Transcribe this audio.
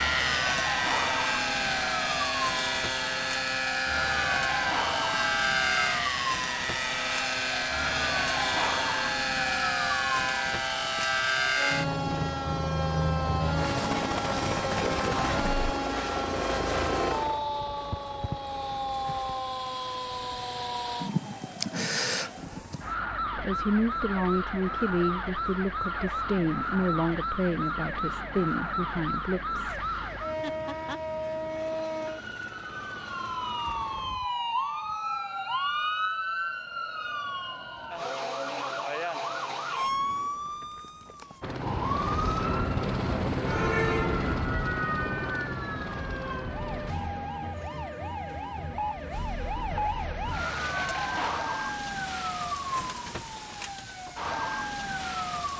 As he moved along tranquilly, with the look of disdain no longer playing about his thin, refined lips.